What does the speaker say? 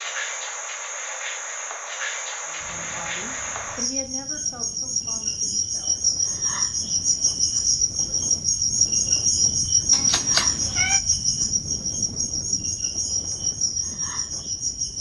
And he had never felt so fond of himself.